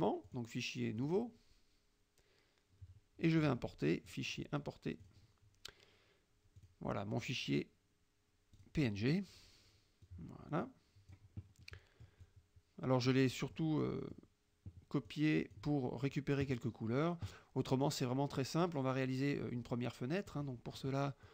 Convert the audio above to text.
Donc fichier nouveau. Et je vais importer, fichier importé. Voilà mon fichier PNG. Voilà. Alors je l'ai surtout copié pour récupérer quelques couleurs. Autrement, c'est vraiment très simple. On va réaliser une première fenêtre. Donc pour cela,